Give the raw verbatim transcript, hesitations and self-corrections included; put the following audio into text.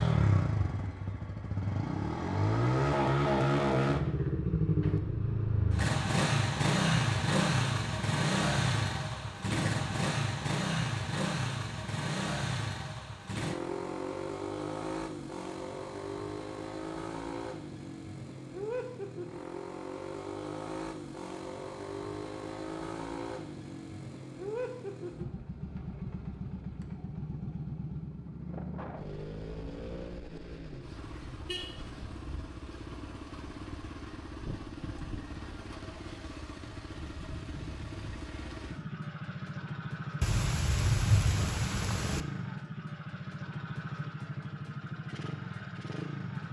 (no speech)